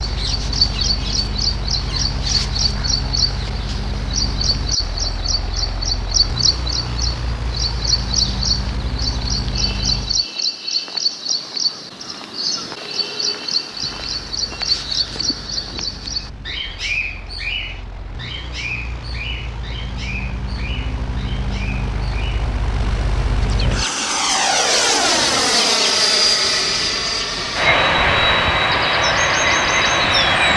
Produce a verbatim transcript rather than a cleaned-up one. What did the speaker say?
(no speech)